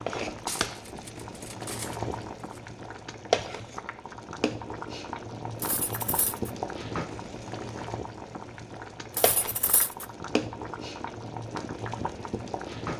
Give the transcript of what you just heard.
(no speech)